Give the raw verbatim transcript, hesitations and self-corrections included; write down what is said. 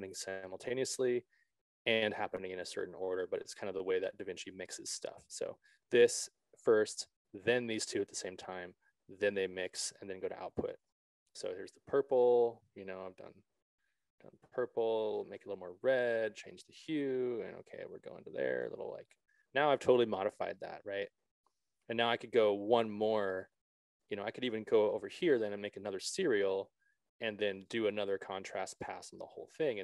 simultaneously and happening in a certain order, but it's kind of the way that Da Vinci mixes stuff. So this first, then these two at the same time, then they mix and then go to output. So here's the purple, you know, I've done, done purple, make it a little more red, change the hue, and okay, we're going to there, a little like, now I've totally modified that, right? And now I could go one more, you know, I could even go over here then and make another serial and then do another contrast pass on the whole thing.